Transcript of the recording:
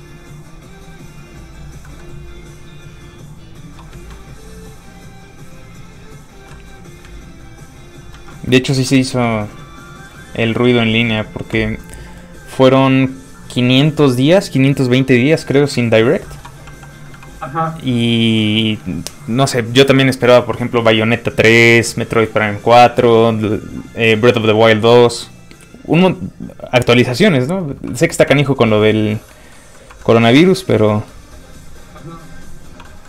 De hecho sí se hizo el ruido en línea porque fueron 500 días, 520 días creo sin Direct. Ajá. Y no sé, yo también esperaba por ejemplo Bayonetta 3, Metroid Prime 4, Breath of the Wild 2, actualizaciones, ¿no? Sé que está canijo con lo del coronavirus, pero